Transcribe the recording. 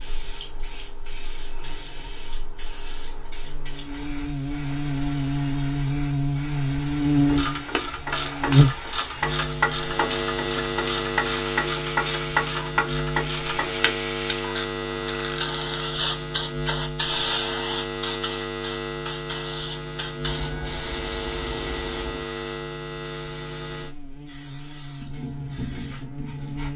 (no speech)